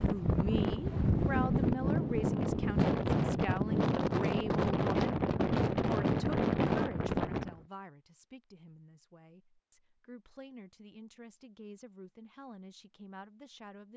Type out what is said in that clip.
Who, me?" growled the miller, raising his countenance and scowling at the brave old woman, for it took courage for Aunt Alvirah to speak to him in this way, grew plainer to the interested gaze of Ruth and Helen as she came out of the shadow of